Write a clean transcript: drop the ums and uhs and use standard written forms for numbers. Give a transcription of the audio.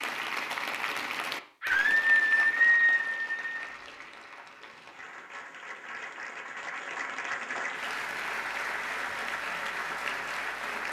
(no speech)